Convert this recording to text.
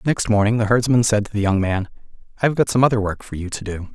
Next morning, the herdsman said to the young man, "I've got some other work for you to do."